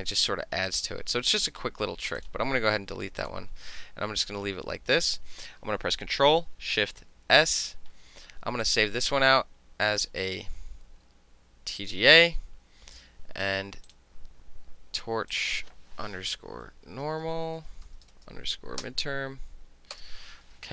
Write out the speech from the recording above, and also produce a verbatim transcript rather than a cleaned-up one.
It just sort of adds to it. So it's just a quick little trick, but I'm going to go ahead and delete that one. And I'm just going to leave it like this. I'm going to press Control Shift S. I'm going to save this one out as a T G A and torch underscore normal underscore midterm.